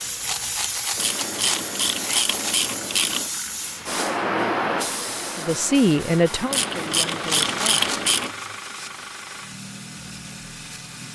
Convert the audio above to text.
The sea and atone for the unborn.